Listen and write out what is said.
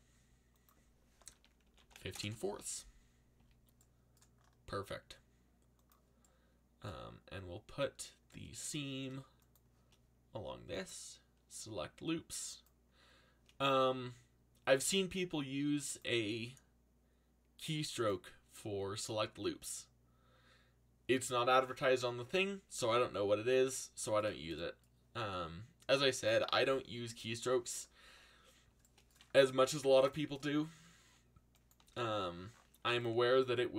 15/4. Perfect. And we'll put the seam along this. Select loops. I've seen people use a keystroke for select loops. It's not advertised on the thing, so I don't know what it is, so I don't use it. As I said, I don't use keystrokes as much as a lot of people do. I'm aware that it